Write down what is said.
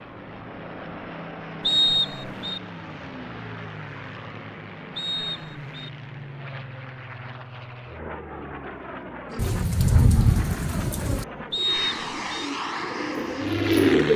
(no speech)